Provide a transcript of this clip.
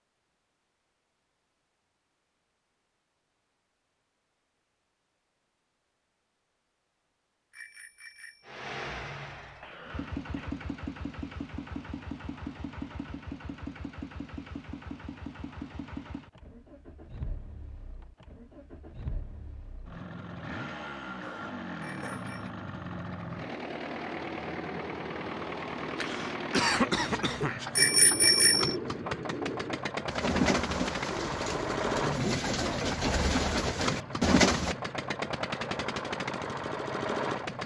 (no speech)